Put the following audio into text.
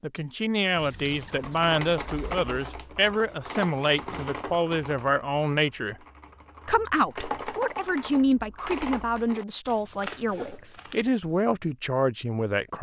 The congenialities that bind us to others ever assimilate to the qualities of our own nature. Come out! Whatever do you mean by creeping about under the stalls like earwigs? It is well to charge him with that crime.